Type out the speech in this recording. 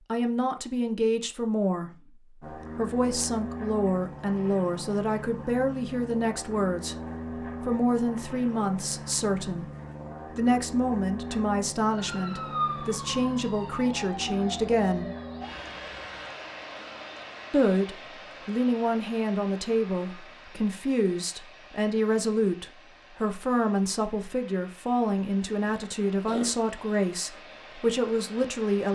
I am not to be engaged for more." Her voice sunk lower and lower so that I could barely hear the next words. "For more than 3 months, certain." The next moment, to my astonishment, this changeable creature changed again. Stood, leaning one hand on the table, confused and irresolute, her firm and supple figure falling into an attitude of unsought grace, which it was literally a